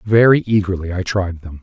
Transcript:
Very eagerly I tried them.